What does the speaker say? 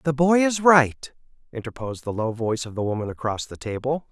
"The boy is right," interposed the low voice of the woman across the table.